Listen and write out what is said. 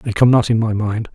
They come not in my mind.